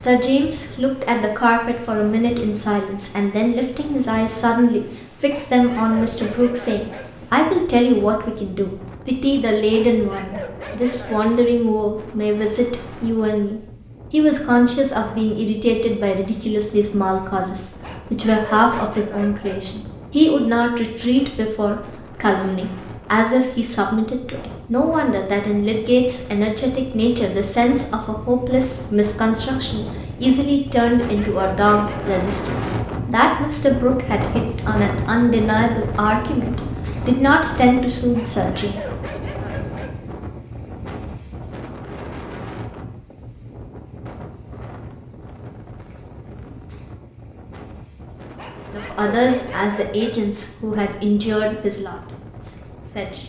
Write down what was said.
Sir James looked at the carpet for a minute in silence and then, lifting his eyes suddenly, fixed them on Mr. Brooks, saying, "I will tell you what we can do. Pity the laden one. This wandering woe may visit you and me." He was conscious of being irritated by ridiculously small causes, which were half of his own creation. He would not retreat before calumny, as if he submitted to it. No wonder that in Lydgate's energetic nature the sense of a hopeless misconstruction easily turned into a dogged resistance. That Mr. Brooke had hit on an undeniable argument did not tend to soothe Sir James. Of others as the agents who had injured his lot, said she.